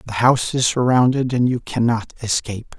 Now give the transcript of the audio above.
The house is surrounded and you cannot escape.